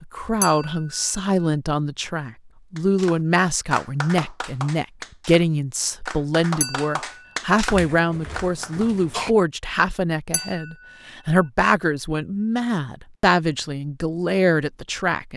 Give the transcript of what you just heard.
The crowd hung silent on the track. Lulu and Mascot were neck and neck, getting in splendid work. Halfway round the course, Lulu forged half a neck ahead, and her backers went mad savagely and glared at the track